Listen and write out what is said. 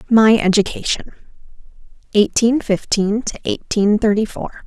My education, 1815 to 1834.